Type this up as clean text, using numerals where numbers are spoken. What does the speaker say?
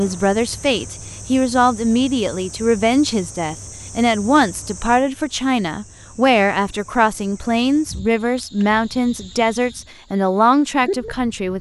his brother's fate, he resolved immediately to revenge his death, and at once departed for China, where, after crossing plains, rivers, mountains, deserts, and a long tract of country with